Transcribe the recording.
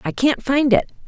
I can't find it.